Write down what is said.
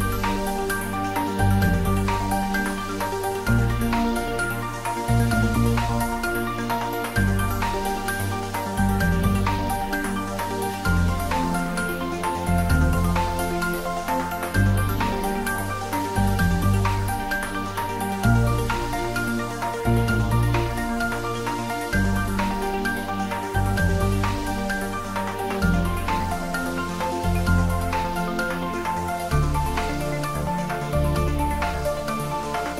(no speech)